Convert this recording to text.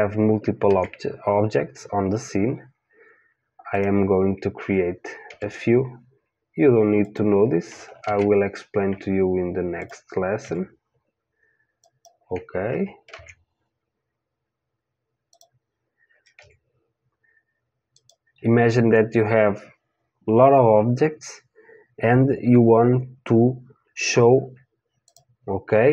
have multiple objects on the scene. I am going to create a few. You don't need to know this. I will explain to you in the next lesson. Okay. Imagine that you have a lot of objects and you want to show, okay,